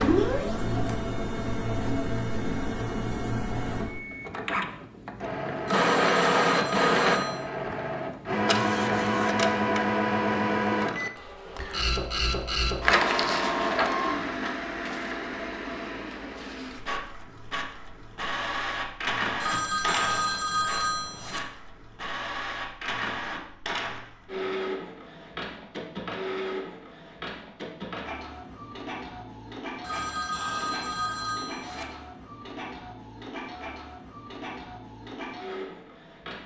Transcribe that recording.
(no speech)